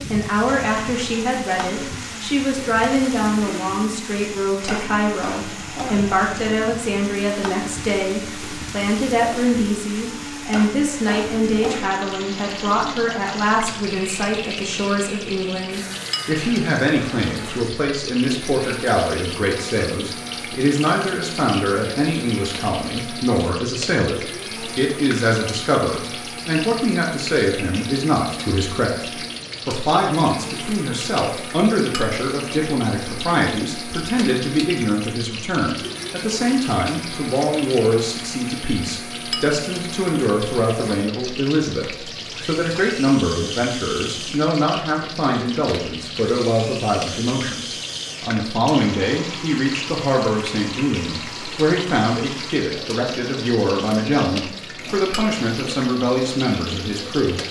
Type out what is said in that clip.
An hour after she had read it, she was driving down the long straight road to Cairo, embarked at Alexandria the next day, landed at Brindisi, and this night and day traveling had brought her at last within sight of the shores of England. If you have any claim to a place in this portrait gallery of great sailors, it is neither as founder of any English colony, nor as a sailor. It is as a discoverer, and what we have to say of him is not to his credit. For 5 months, the Queen herself, under the pressure of diplomatic proprieties, pretended to be ignorant of his return. At the same time, the long wars succeed to peace, destined to endure throughout the reign of Elizabeth, so that a great number of adventurers know not how to find indulgence for their love of violent emotion. On the following day, he reached the harbor of St. Julian, where he found a frigate erected of yore by Magellan for the punishment of some rebellious members of his crew.